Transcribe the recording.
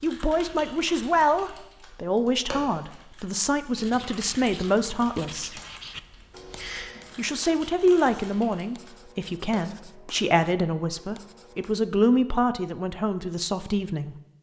You boys might wish as well. They all wished hard, for the sight was enough to dismay the most heartless. You shall say whatever you like in the morning, if you can, she added in a whisper. It was a gloomy party that went home through the soft evening.